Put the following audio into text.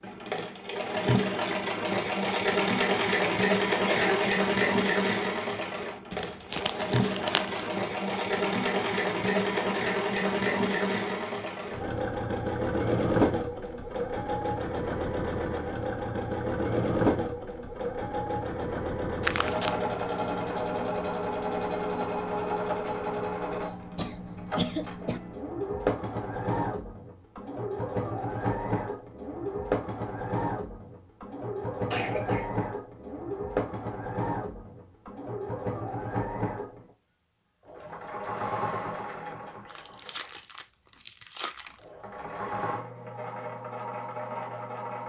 (no speech)